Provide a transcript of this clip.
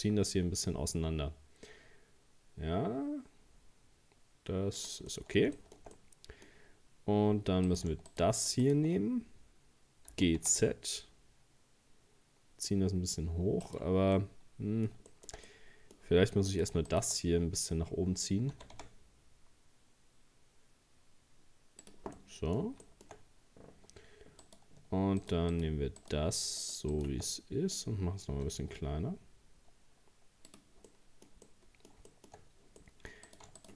ziehen das hier ein bisschen auseinander. Ja, das ist okay. Und dann müssen wir das hier nehmen. GZ. Ziehen das ein bisschen hoch, aber vielleicht muss ich erstmal das hier ein bisschen nach oben ziehen. So. Und dann nehmen wir das so, wie es ist und machen es noch ein bisschen kleiner.